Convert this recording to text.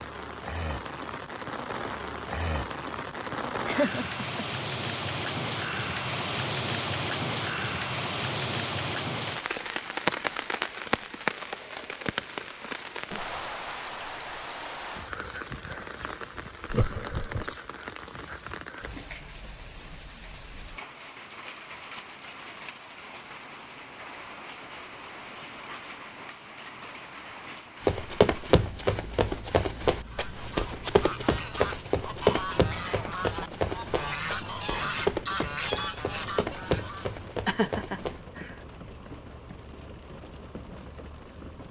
(no speech)